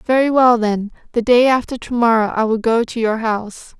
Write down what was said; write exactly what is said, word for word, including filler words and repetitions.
Very well then, the day after tomorrow I will go to your house.